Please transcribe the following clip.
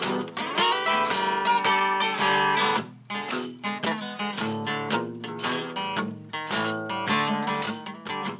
(no speech)